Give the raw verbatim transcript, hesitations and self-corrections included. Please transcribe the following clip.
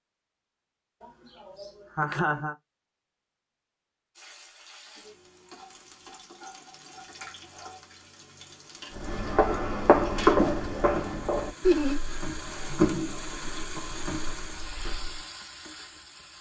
(no speech)